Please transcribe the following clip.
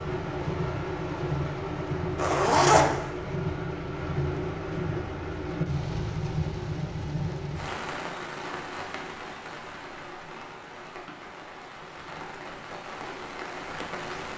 (no speech)